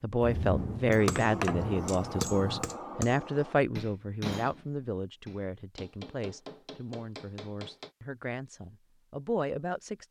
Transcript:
The boy felt very badly that he had lost his horse, and after the fight was over, he went out from the village to where it had taken place to mourn for his horse. Her grandson, a boy about 16